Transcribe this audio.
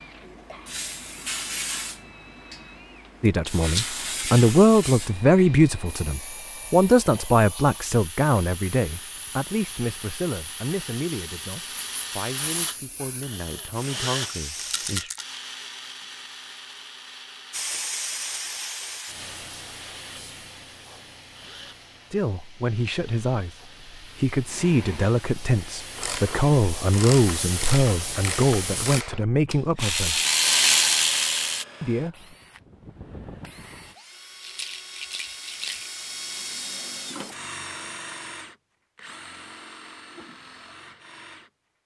that morning, and the world looked very beautiful to them. One does not buy a black silk gown every day. At least Miss Priscilla and Miss Amelia did not. 5 minutes before midnight, Tommy Tonker is... Still, when he shut his eyes, he could see the delicate tints, the coral and rose and pearl and gold that went to the making up of them. Dear?